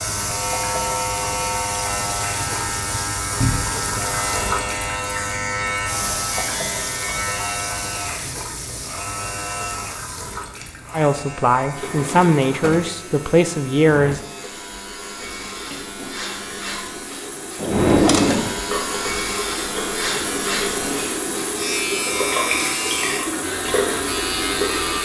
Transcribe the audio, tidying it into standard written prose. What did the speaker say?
Oil supply. In some natures, the place of years.